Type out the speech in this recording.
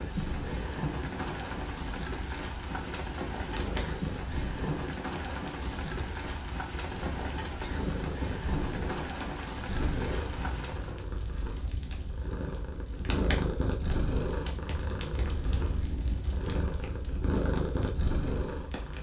(no speech)